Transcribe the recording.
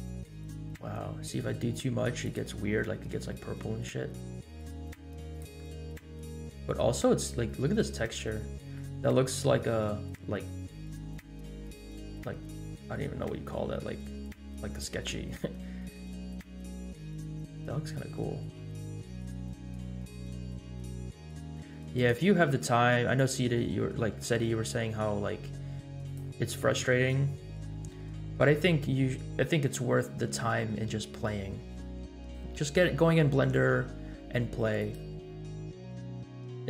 Wow, see if I do too much, it gets weird, like it gets like purple and shit. But also it's like, look at this texture. That looks like a, like I don't even know what you call that, like a sketchy. That looks kind of cool. Yeah, if you have the time, I know Seti, you were saying how like it's frustrating, but I think it's worth the time in just playing. Just going in Blender and play.